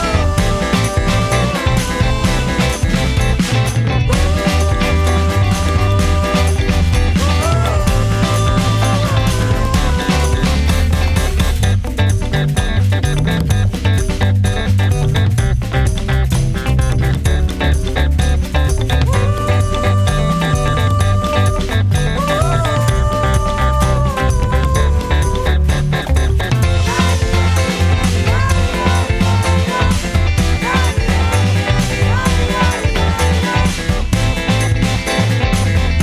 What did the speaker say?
(no speech)